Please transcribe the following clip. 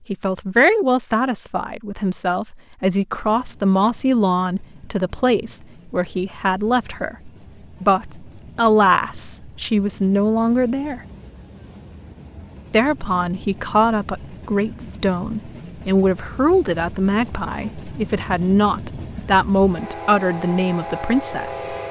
He felt very well satisfied with himself as he crossed the mossy lawn to the place where he had left her. But, alas, she was no longer there. Thereupon he caught up a great stone and would have hurled it at the magpie if it had not, at that moment, uttered the name of the princess.